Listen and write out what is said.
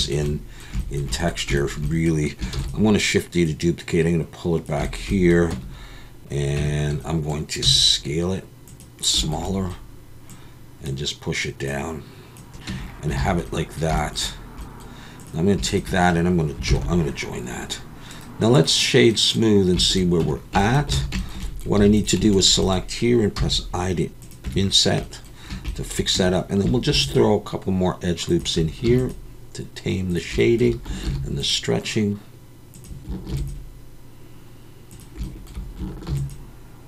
in texture. Really, I'm going to shift D to duplicate. I'm going to pull it back here, and I'm going to scale it smaller and just push it down and have it like that. I'm going to take that and I'm going to join that. Now let's shade smooth and see where we're at. What I need to do is select here and press I to inset to fix that up, and then we'll just throw a couple more edge loops in here to tame the shading and the stretching.